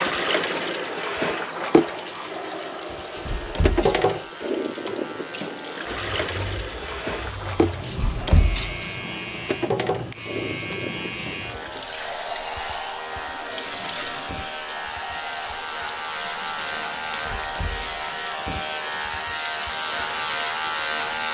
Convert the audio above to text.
(no speech)